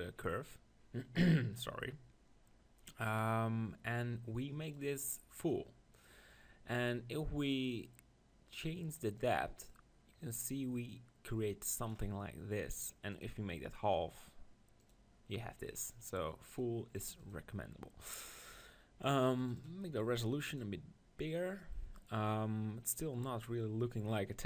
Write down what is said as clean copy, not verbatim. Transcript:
curve. Sorry. And we make this full. And if we change the depth, you can see we create something like this. And if you make that half, you have this. So full is recommendable. Make the resolution a bit bigger. It's still not really looking like a